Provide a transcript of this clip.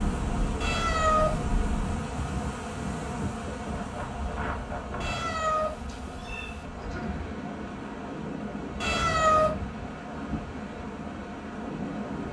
(no speech)